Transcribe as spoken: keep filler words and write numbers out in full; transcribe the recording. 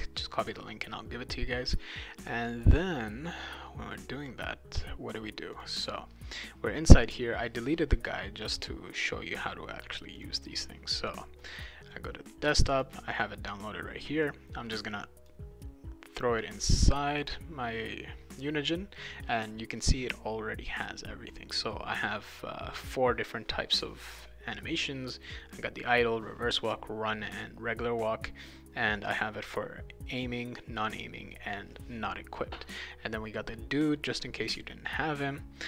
just copy the link and I'll give it to you guys. And then when we're doing that, what do we do? So we're inside here. I deleted the guide just to show you how to actually use these things. So I go to desktop, I have it downloaded right here. I'm just gonna throw it inside my Unigine, and you can see it already has everything. So I have uh, four different types of animations. I got the idle, reverse walk, run, and regular walk, and I have it for aiming, non-aiming, and not equipped. And then we got the dude, just in case you didn't have him.